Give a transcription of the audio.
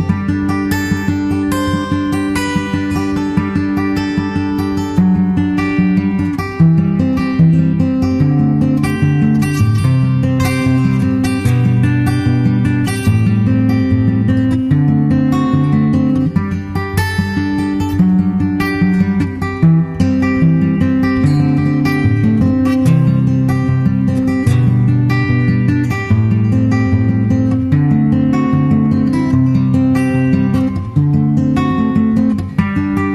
(no speech)